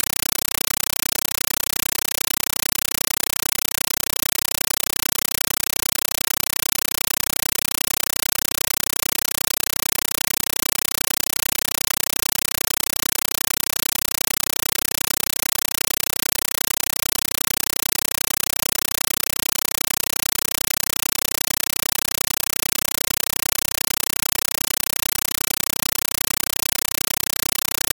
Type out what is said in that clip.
(no speech)